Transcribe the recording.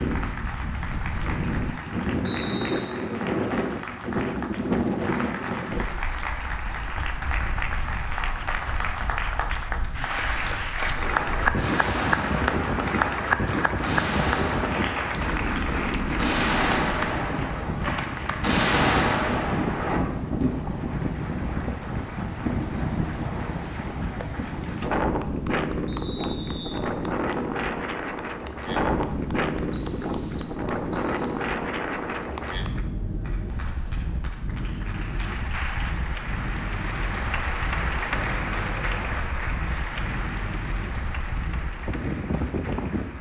(no speech)